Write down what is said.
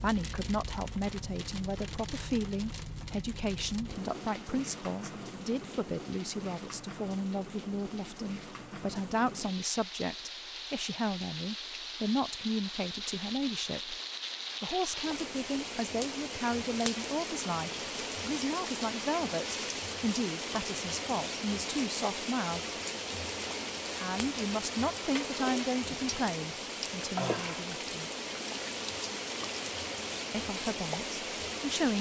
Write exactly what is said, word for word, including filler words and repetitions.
Fanny could not help meditating whether proper feeling, education, and upright principles did forbid Lucy Roberts to fall in love with Lord Lufton; but her doubts on the subject, if she held any, were not communicated to her ladyship. The horse cantered with him as though he had carried a lady all his life, for his mouth is like velvet; indeed, that is his fault, he is too soft-mouthed. "And you must not think that I am going to complain," continued Lady Lufton. Off her bent, and showing